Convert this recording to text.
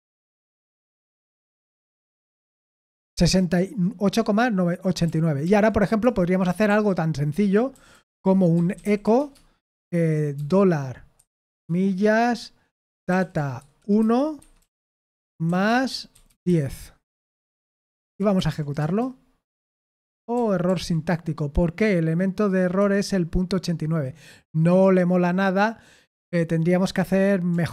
68,89. Y ahora, por ejemplo, podríamos hacer algo tan sencillo como un eco dólar millas data 1 más 10. Y vamos a ejecutarlo. Oh, error sintáctico. ¿Por qué? El elemento de error es el .89. No le mola nada. Tendríamos que hacer mejor.